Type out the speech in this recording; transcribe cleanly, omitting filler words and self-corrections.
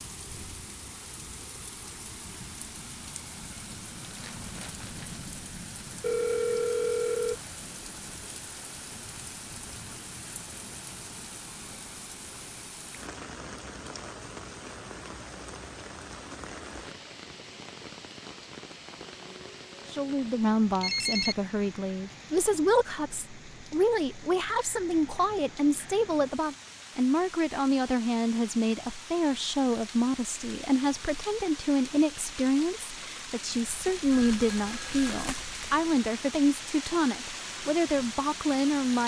Shouldered the round box and took a hurried leave. Mrs. Wilcox, really, we have something quiet and stable at the bottom. And Margaret, on the other hand, has made a fair show of modesty and has pretended to an inexperience that she certainly did not feel. Islander for things Teutonic, whether they're Bocklin or